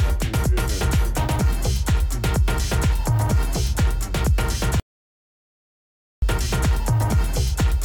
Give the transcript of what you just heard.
(no speech)